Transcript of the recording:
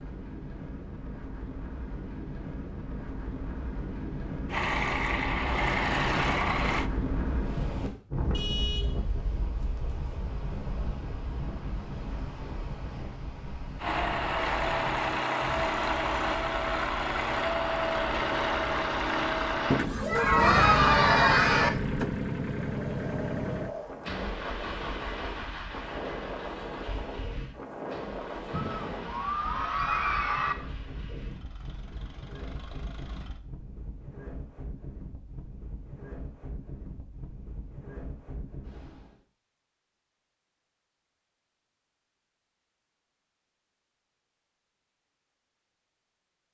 (no speech)